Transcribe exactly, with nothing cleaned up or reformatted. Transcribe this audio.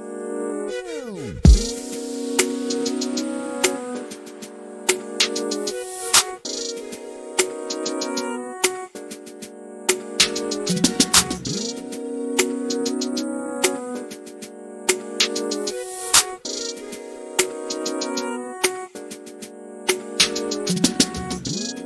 (no speech)